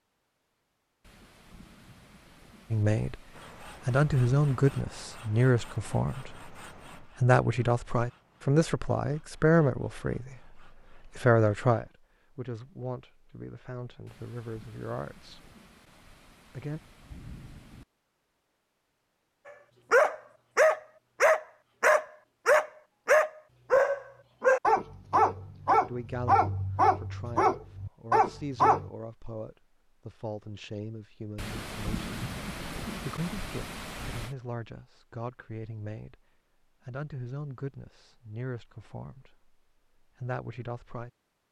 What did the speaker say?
made, and unto his own goodness nearest conformed, and that which he doth prize. From this reply, experiment will free thee, if e'er thou try it, which is wont to be the fountain to the rivers of your arts. Again. Do we gallop for triumph, or of Caesar, or of poet, the fault and shame of human information? The greatest gift that in his largesse God creating made, and unto his own goodness nearest conformed, and that which he doth prize.